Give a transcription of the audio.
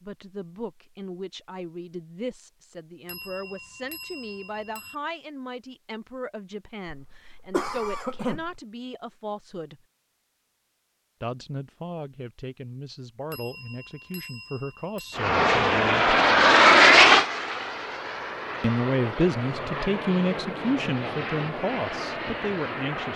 "But the book in which I read this," said the Emperor, "was sent to me by the high and mighty Emperor of Japan, and so it cannot be a falsehood." "Dodson and Fogg have taken Mrs. Bartle in execution for her cause, sir. In the way of business, to take you in execution for them costs, but they were anxious